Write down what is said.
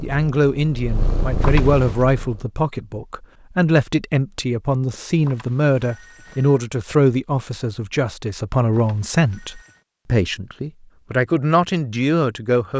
The Anglo-Indian might very well have rifled the pocket-book and left it empty upon the scene of the murder in order to throw the officers of justice upon a wrong scent. Patiently, but I could not endure to go home